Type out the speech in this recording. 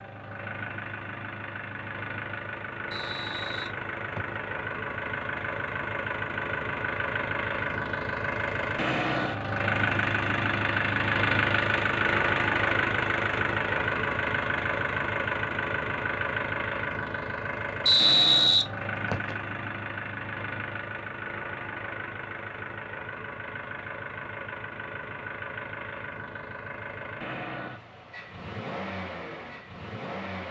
(no speech)